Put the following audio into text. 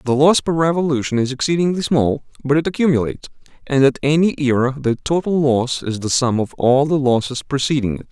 The loss per revolution is exceedingly small, but it accumulates, and at any era the total loss is the sum of all the losses preceding it.